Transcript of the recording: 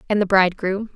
And the bridegroom